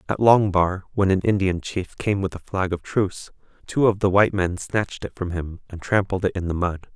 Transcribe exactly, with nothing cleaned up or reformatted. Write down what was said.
At Longbar, when an Indian chief came with a flag of truce, two of the white men snatched it from him and trampled it in the mud.